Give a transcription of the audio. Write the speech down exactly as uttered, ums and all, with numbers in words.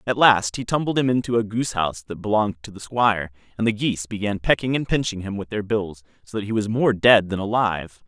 At last he tumbled him into a goose house that belonged to the squire, and the geese began pecking and pinching him with their bills, so that he was more dead than alive.